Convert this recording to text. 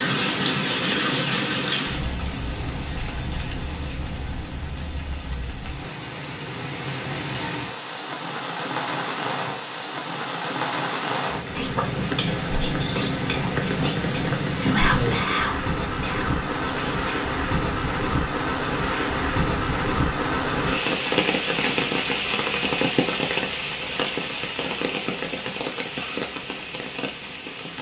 It equals to a latent state throughout the house and down the street.